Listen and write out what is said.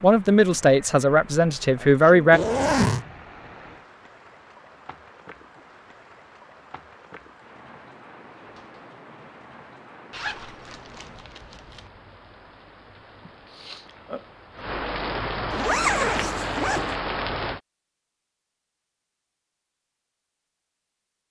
One of the Middle States has a representative who very rarely...